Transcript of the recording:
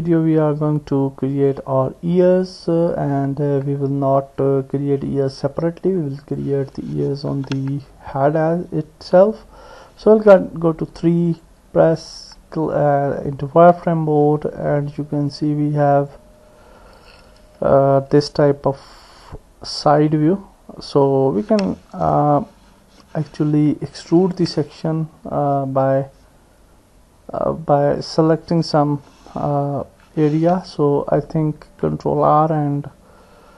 Video we are going to create our ears and we will not create ears separately. We will create the ears on the head as itself. So I'll go to 3, press into wireframe mode, and you can see we have this type of side view. So we can actually extrude the section by selecting some area. So I think Control R and